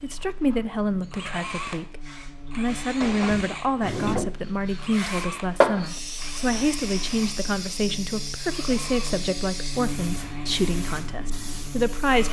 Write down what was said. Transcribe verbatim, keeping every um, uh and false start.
It struck me that Helen looked a trifle bleak, and I suddenly remembered all that gossip that Marty Keene told us last summer, so I hastily changed the conversation to a perfectly safe subject like orphans shooting contest, with a prize